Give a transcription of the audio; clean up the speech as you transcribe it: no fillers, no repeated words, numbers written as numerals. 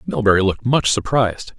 Milbury looked much surprised.